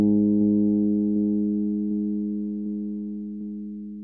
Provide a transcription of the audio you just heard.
(no speech)